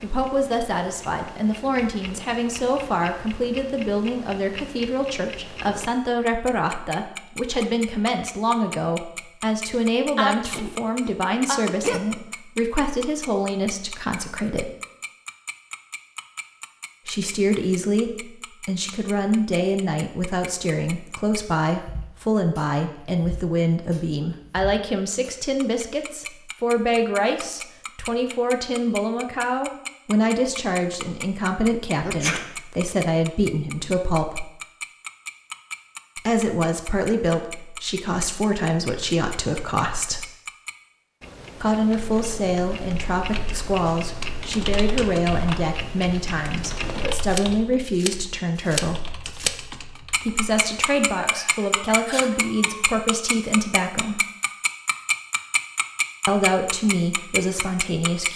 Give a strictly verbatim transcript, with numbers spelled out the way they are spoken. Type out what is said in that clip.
The Pope was thus satisfied, and the Florentines, having so far completed the building of their cathedral church of Santa Reparata, which had been commenced long ago, as to enable them to perform divine service in it, requested His Holiness to consecrate it. She steered easily, and she could run day and night without steering, close by, full and by, and with the wind abeam. I like him six tin biscuits, four bag rice, twenty-four tin bullamacow. When I discharged an incompetent captain, they said I had beaten him to a pulp. As it was, partly built, she cost four times what she ought to have cost. Caught under full sail in tropic squalls, she buried her rail and deck many times, but stubbornly refused to turn turtle. He possessed a trade box full of calico, beads, porpoise teeth, and tobacco. Held out to me was a spontaneous